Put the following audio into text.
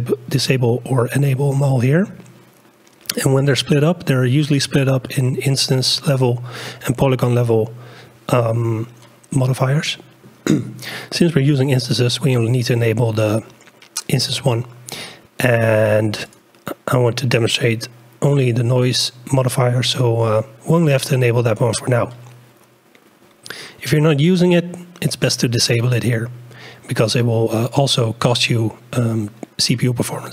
disable or enable null here. And when they're split up, they're usually split up in instance level and polygon level modifiers. Since we're using instances, we only need to enable the instance one. And I want to demonstrate only the noise modifier, so we only have to enable that one for now. If you're not using it, it's best to disable it here, because it will also cost you CPU performance.